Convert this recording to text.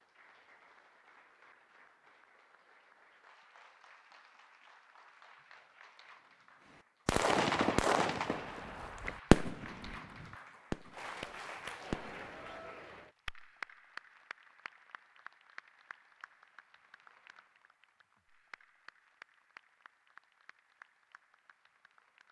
(no speech)